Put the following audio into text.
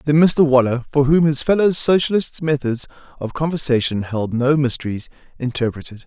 than Mr. Waller, for whom his fellow socialists' methods of conversation held no mysteries interpreted.